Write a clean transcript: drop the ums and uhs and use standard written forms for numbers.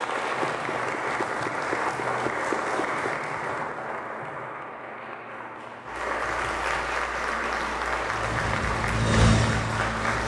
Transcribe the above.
(no speech)